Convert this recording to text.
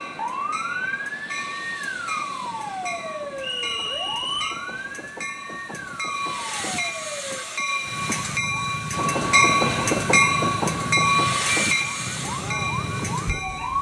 (no speech)